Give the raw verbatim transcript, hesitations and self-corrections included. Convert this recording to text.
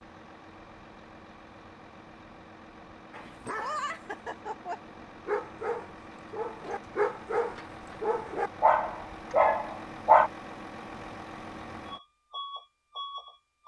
(no speech)